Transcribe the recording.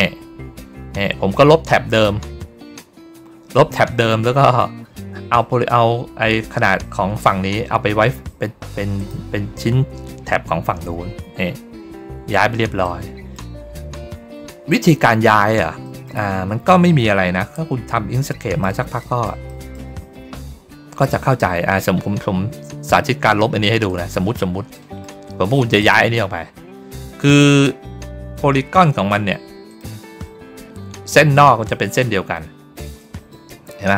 ผมก็ลบแท็บเดิมแล้วก็เอาไอขนาดของฝั่งนี้เอาไปไว้เป็นชิ้นแท็บของฝั่งนู้นย้ายไปเรียบร้อยวิธีการย้ายมันก็ไม่มีอะไรนะถ้าคุณทำ Inkscape มาสักพักก็จะเข้าใจสมมติผมสาธิตการลบอันนี้ให้ดูนะสมมติผมว่าคุณจะย้ายอันนี้ออกไปคือโพลีกอนของมันเนี่ยเส้นนอกมันจะเป็นเส้นเดียวกันเห็นไหม